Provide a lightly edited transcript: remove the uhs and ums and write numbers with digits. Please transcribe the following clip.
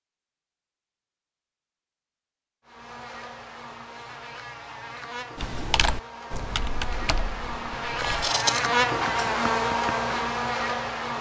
(no speech)